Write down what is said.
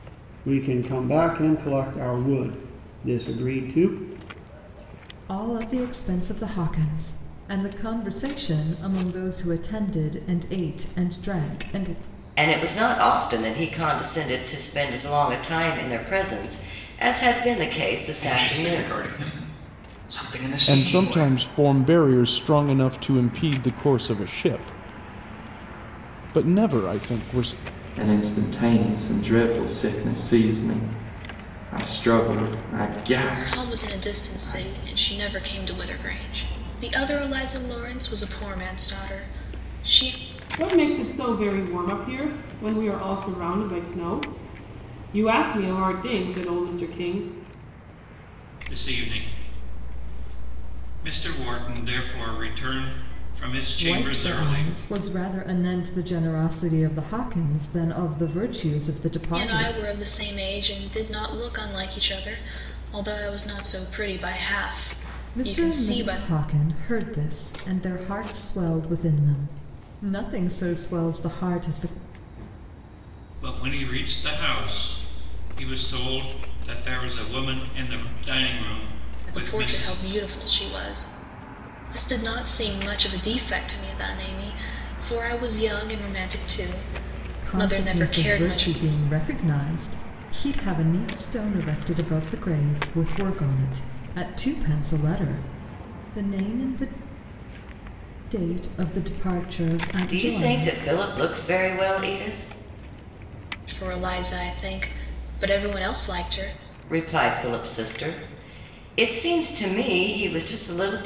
We can come back and collect our wood. This agreed to? All at the expense of the Hawkins, and the conversation among those who attended and ate and drank and it was not often that he condescended to spend as long a time in their presence as had been the case this afternoon. And sometimes form barriers strong enough to impede the course of a ship. But never, I think, was... An instantaneous and dreadful sickness seized me. I struggled, I gasped. Her home was in a distant city, and she never came to Withergrange. The other Eliza Lawrence was a poor man's daughter. What makes it so very warm up here, when we are all surrounded by snow? You asked me a hard thing, said old Mr. King. This evening, Mr. Wharton therefore returned from his chambers early. Was rather anent the generosity of the Hawkins than of the virtues of the departed. And I were of the same age and did not look unlike each other, although I was not so pretty by half. Mr. and Mrs. Hawkins heard this, and their hearts swelled within them. Nothing so swells the heart as the... But when he reached the house, he was told that there was a woman in the dining room with the portrait how beautiful she was. This did not seem much of a defect to me about Amy, for I was young and romantic too. Mother never cared much. Being recognized, he'd have a neat stone erected above the grave with work on it, at 2d a letter. The name and the date of the departure of Aunt Do you think that Philip looks very well, Edith? For Eliza, I think, but everyone else liked her, replied Philip's sister. It seems to me he was just a little